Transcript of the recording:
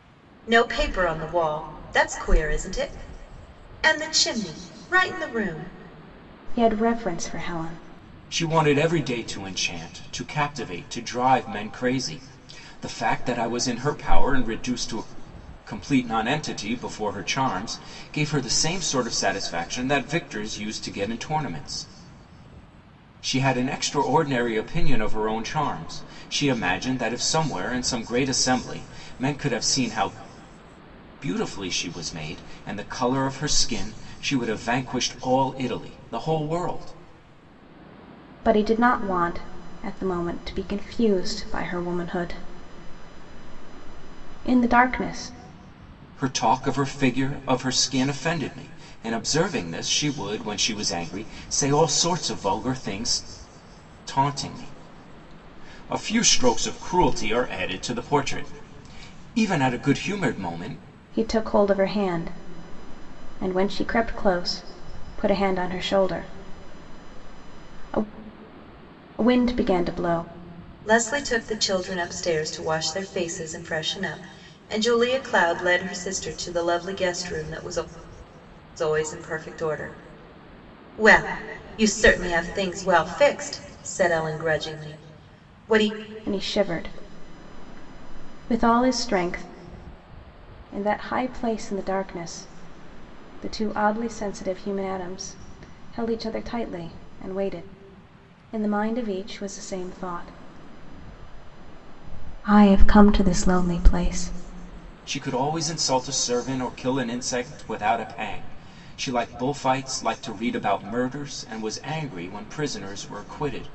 No paper on the wall. That's queer, isn't it? And the chimney, right in the room." He had reverence for Helen. She wanted every day to enchant, to captivate, to drive men crazy. The fact that I was in her power and reduced to a complete nonentity before her charms gave her the same sort of satisfaction that victors used to get in tournaments. She had an extraordinary opinion of her own charms. She imagined that if somewhere, in some great assembly, men could have seen how beautifully she was made, and the color of her skin, she would have vanquished all Italy, the whole world. But he did not want, at the moment, to be confused by her womanhood. In the darkness, her talk of her figure, of her skin, offended me, and observing this, she would, when she was angry, say all sorts of vulgar things, taunting me. A few strokes of cruelty are added to the portrait. Even at a good-humored moment, he took hold of her hand, and when she crept close, put a hand on her shoulder. A wind began to blow. Leslie took the children upstairs to wash their faces and freshen up, and Julia Cloud led her sister to the lovely guest room that was always in perfect order. "Well, you certainly have things well fixed," said Ellen grudgingly. And he shivered. With all his strength, in that high place in the darkness, the two oddly sensitive human atoms held each other tightly and waited. In the mind of each was the same thought. "I have come to this lonely place." She could always insult a servant or kill an insect without a pang. She liked bullfights, liked to read about murders, and was angry when prisoners were acquitted.